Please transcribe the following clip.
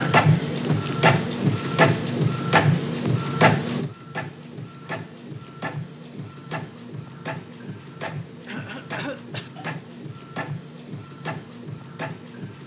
(no speech)